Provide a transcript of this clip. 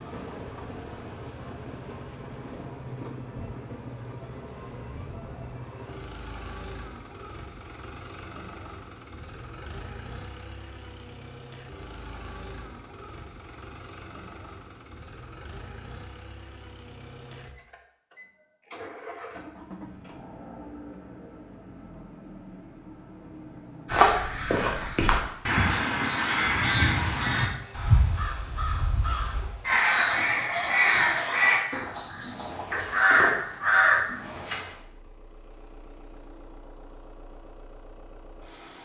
(no speech)